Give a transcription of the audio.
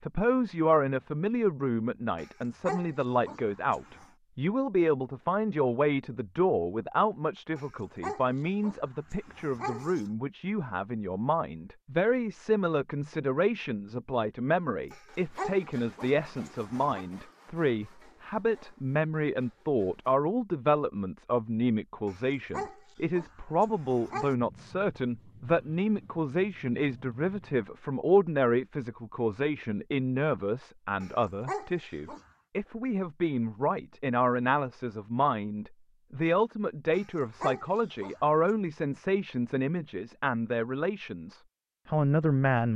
Suppose you are in a familiar room at night and suddenly the light goes out. You will be able to find your way to the door without much difficulty by means of the picture of the room which you have in your mind. Very similar considerations apply to memory, if taken as the essence of mind. 3. Habit, memory and thought are all developments of mnemic causation. It is probable, though not certain, that mnemic causation is derivative from ordinary physical causation in nervous and other tissue. If we have been right in our analysis of mind, the ultimate data of psychology are only sensations and images and their relations. How another man